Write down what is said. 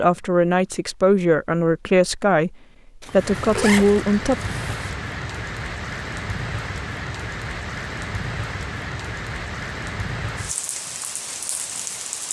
after a night's exposure under a clear sky, that the cotton wool on top